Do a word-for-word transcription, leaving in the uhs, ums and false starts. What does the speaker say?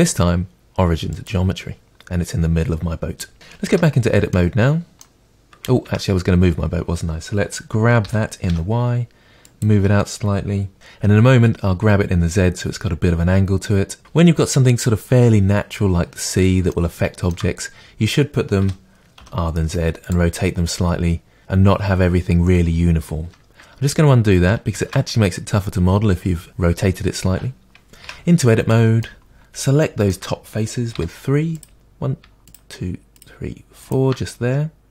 This time, Origins of Geometry, and it's in the middle of my boat. Let's get back into edit mode now. Oh, actually I was going to move my boat, wasn't I? So let's grab that in the Y, move it out slightly, and in a moment I'll grab it in the Z so it's got a bit of an angle to it. When you've got something sort of fairly natural like the sea that will affect objects, you should put them R then Z and rotate them slightly and not have everything really uniform. I'm just going to undo that because it actually makes it tougher to model if you've rotated it slightly. Into edit mode, select those top faces with three, one, two, three, four, just there.